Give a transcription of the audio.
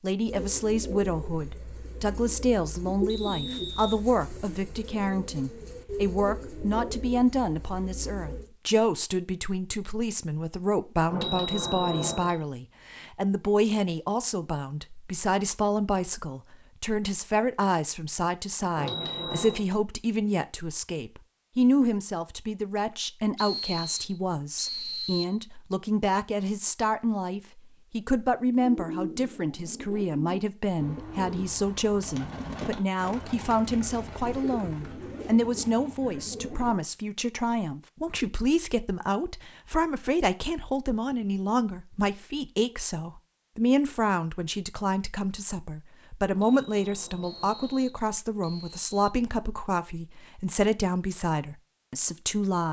Lady Eversleigh's Widowhood, Douglas Dale's lonely life, are the work of Victor Carrington, a work not to be undone upon this earth. Joe stood between two policemen with a rope bound about his body spirally, and the boy Henny, also bound, beside his fallen bicycle, turned his ferret eyes from side to side as if he hoped even yet to escape. He knew himself to be the wretch and outcast he was, and, looking back at his start in life, he could but remember how different his career might have been had he so chosen. But now he found himself quite alone, and there was no voice to promise future triumph. "Won't you please get them out? For I'm afraid I can't hold them on any longer. My feet ache so." The man frowned when she declined to come to supper, but a moment later stumbled awkwardly across the room with a slopping cup of coffee and set it down beside her. Of two lives.